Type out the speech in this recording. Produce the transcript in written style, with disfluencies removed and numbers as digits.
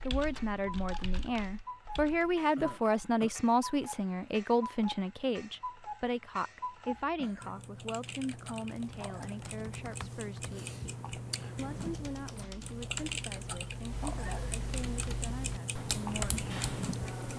The words mattered more than the air. For here we had before us not a small sweet singer, a goldfinch in a cage, but a cock, a fighting cock with well-trimmed comb and tail and a pair of sharp spurs to its teeth. Lessons were not learned, he would sympathize with and comfort us by saying we could done our best and more.